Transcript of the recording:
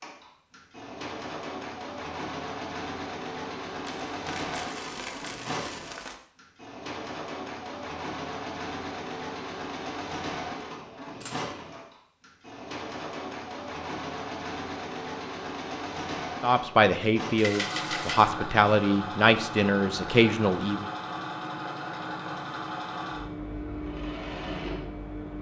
Stops by the hayfield, the hospitality, nice dinners, occasional